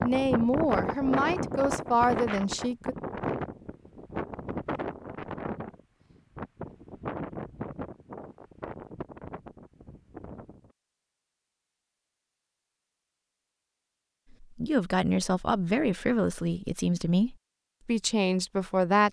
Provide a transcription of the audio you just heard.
Nay, more, her might goes farther than she could. You have gotten yourself up very frivolously, it seems to me. Be changed before that